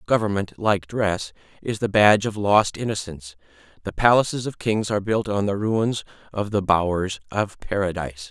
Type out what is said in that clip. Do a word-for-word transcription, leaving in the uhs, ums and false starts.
government-like dress, is the badge of lost innocence. The palaces of kings are built on the ruins of the bowers of paradise.